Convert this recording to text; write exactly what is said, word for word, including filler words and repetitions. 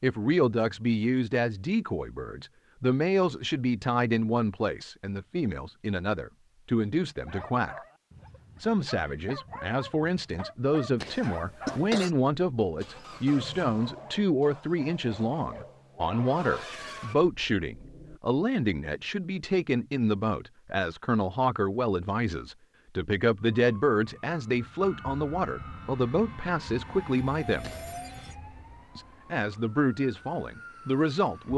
If real ducks be used as decoy birds, the males should be tied in one place and the females in another, to induce them to quack. Some savages, as for instance those of Timor, when in want of bullets, use stones two or three inches long. On water. Boat shooting. A landing net should be taken in the boat, as Colonel Hawker well advises, to pick up the dead birds as they float on the water while the boat passes quickly by them. As the brute is falling, the result will